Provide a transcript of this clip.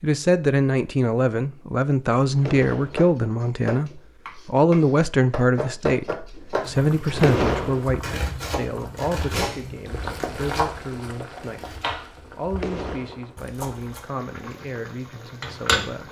It is said that in 1911, 11,000 deer were killed in Montana, all in the western part of the state, 70% of which were whitetail. Sale of all protected game, grizzly, curlew, snipe. All of these species by no means common in the arid regions of the Southwest.